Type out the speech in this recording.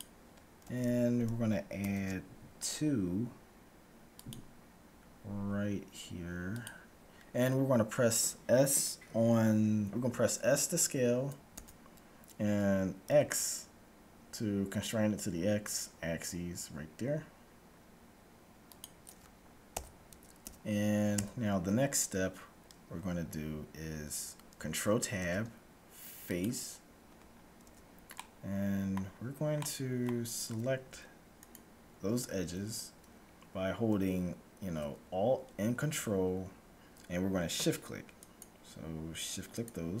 And we're going to add 2 right here. And we're going to press S to scale and X to constrain it to the X axis right there. And now the next step we're going to do is Control Tab, Face, and we're going to select those edges by holding, Alt and Control, and we're going to shift click. So shift click those.